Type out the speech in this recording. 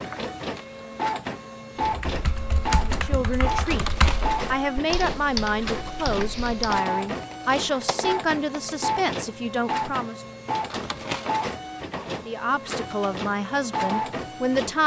Children a treat. I have made up my mind to close my diary. I shall sink under the suspense if you don't promise. The obstacle of my husband, when the time